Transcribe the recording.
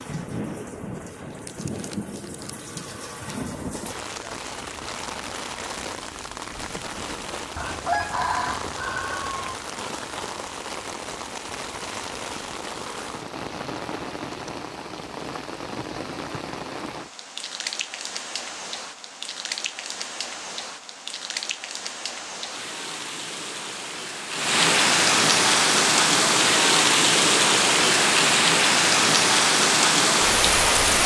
(no speech)